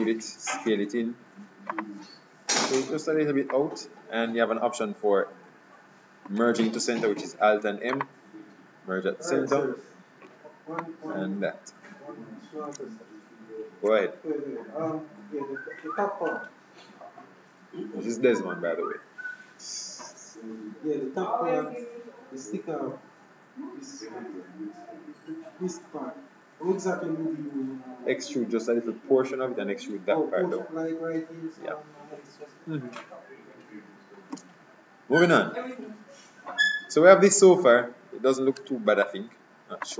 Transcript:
it, scale it in. So just a little bit out, and you have an option for merging to center, which is Alt and M. Merge at center, and that. Go ahead. This is Desmond, by the way. Yeah, the top part, the sticker, this part. What exactly would you extrude just a little portion of it and extrude that part out? Like right here, so yeah. Moving on. So we have this so far. It doesn't look too bad, I think. Not sure.